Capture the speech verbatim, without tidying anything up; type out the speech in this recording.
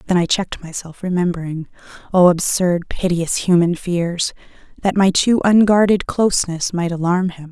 Then I checked myself, remembering, oh absurd, piteous human fears, that my too unguarded closeness might alarm him.